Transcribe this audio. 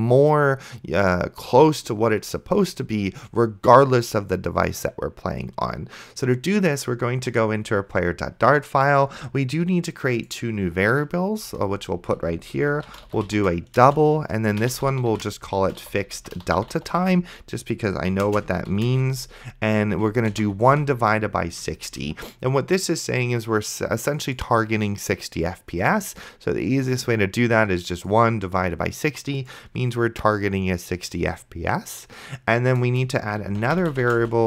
more close to what it's supposed to be, regardless of the device that we're playing on. So to do this, we're going to go into our player.dart file. We do need to create 2 new variables, which we'll put right here. We'll do a double, and then this one we'll just call it fixed delta time, just because I know what that means. And we're going to do 1 divided by 60. And what this is saying is we're essentially targeting 60 FPS. So the easiest way to do that is just 1 divided by 60 means we're targeting a 60 FPS. And then we need to add another variable